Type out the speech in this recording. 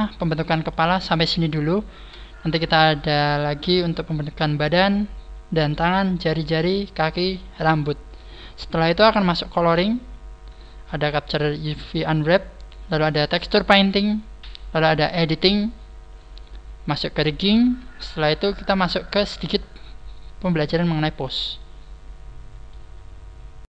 pembentukan kepala sampai sini dulu. Nanti kita ada lagi untuk pembentukan badan dan tangan, jari-jari, kaki, rambut. Setelah itu akan masuk coloring, ada capture UV unwrap, lalu ada texture painting, lalu ada editing, masuk ke rigging. Setelah itu kita masuk ke sedikit pembelajaran mengenai pose.